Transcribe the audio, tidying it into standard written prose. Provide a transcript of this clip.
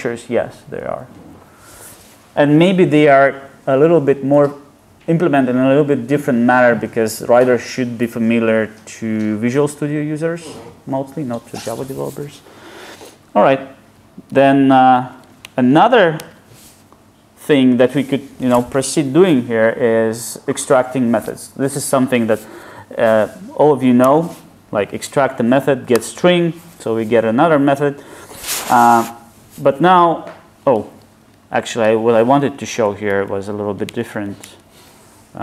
Yes, they are. And maybe they are a little bit more implemented in a little bit different manner because riders should be familiar to Visual Studio users, mostly, not to Java developers. All right. Then another thing that we could proceed doing here is extracting methods. This is something that all of you know, like extract a method, get string, so we get another method. But now, actually what I wanted to show here was a little bit different.